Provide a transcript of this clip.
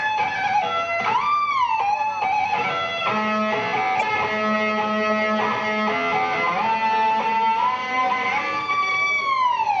(no speech)